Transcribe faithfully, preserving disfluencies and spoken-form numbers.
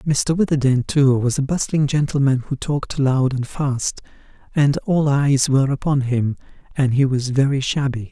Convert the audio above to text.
Mister Witherdale, too, was a bustling gentleman who talked loud and fast, and all eyes were upon him, and he was very shabby.